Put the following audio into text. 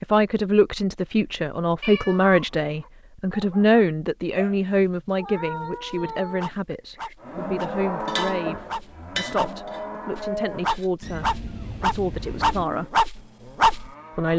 If I could have looked into the future on our fatal marriage day, and could have known that the only home of my giving which she would ever inhabit would be the home of the grave. I stopped, looked intently towards her, and saw that it was Clara. When I